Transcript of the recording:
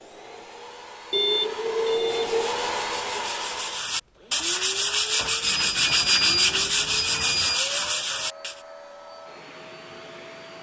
(no speech)